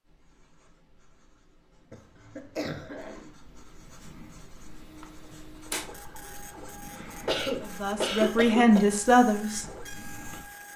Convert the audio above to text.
Thus reprehendest others.